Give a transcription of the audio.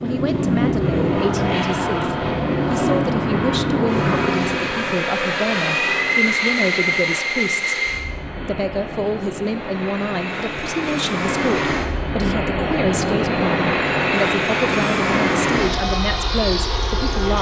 He went to Mandalay in 1886. He saw that if he wished to win the confidence of the people of Upper Burma, he must win over the Buddhist priests. The beggar, for all his limp and one eye, had a pretty notion of the sport, but he had the queerest gait upon him, and as he hobbled round and round the stage under Nat's blows, the people laughed.